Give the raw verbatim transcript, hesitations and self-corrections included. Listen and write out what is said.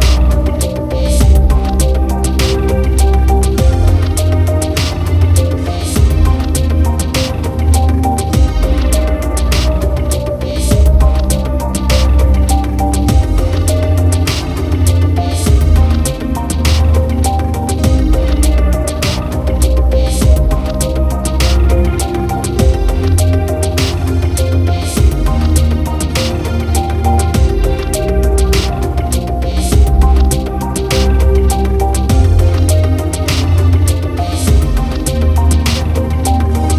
(no speech)